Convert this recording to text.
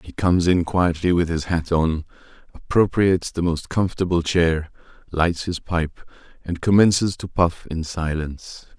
He comes in quietly with his hat on, appropriates the most comfortable chair, lights his pipe, and commences to puff in silence.